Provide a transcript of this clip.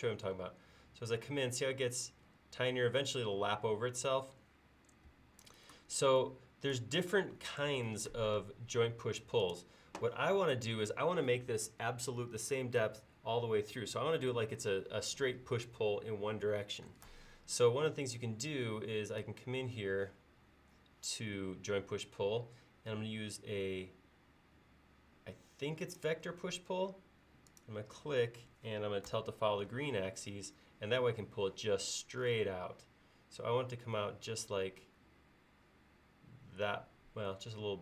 show you what I'm talking about. So as I come in, see how it gets tinier? Eventually it'll lap over itself. So there's different kinds of joint push-pulls. What I want to do is I want to make this absolute the same depth all the way through. So I want to do it like it's a straight push-pull in one direction. So one of the things you can do is I can come in here to joint push-pull, and I'm going to use I think it's vector push-pull. I'm going to click, and I'm going to tell it to follow the green axes, and that way I can pull it just straight out. So I want it to come out just like that, well, just a little